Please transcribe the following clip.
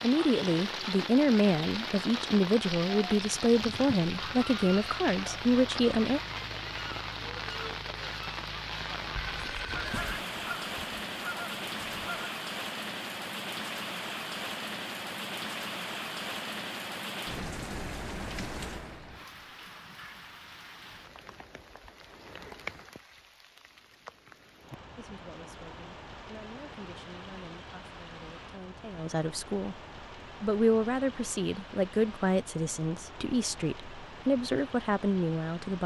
Immediately, the inner man of each individual would be displayed before him, like a game of cards, in which he unearthed. Listen to what was spoken. In our mere condition, run in the possibility of telling tales out of school. But we will rather proceed, like good quiet citizens, to East Street, and observe what happened meanwhile to the